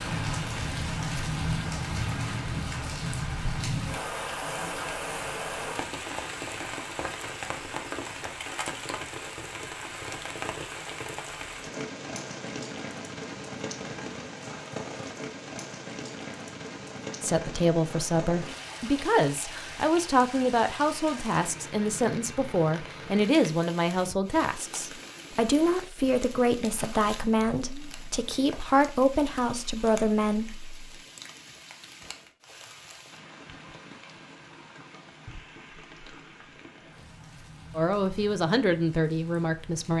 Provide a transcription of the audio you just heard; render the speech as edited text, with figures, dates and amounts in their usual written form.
Set the table for supper? Because I was talking about household tasks in the sentence before, and it is one of my household tasks. I do not fear the greatness of thy command, to keep heart open house to brother men. Or, oh, if he was 130, remarked Miss Moran.